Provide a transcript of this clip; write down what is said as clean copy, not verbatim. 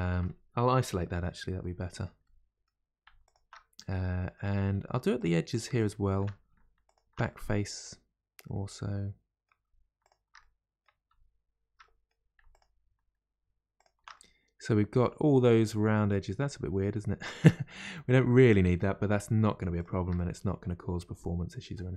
I'll isolate that actually, that'll be better. And I'll do it at the edges here as well. Back face also. So we've got all those round edges. That's a bit weird, isn't it? We don't really need that, but that's not going to be a problem, and it's not going to cause performance issues or anything.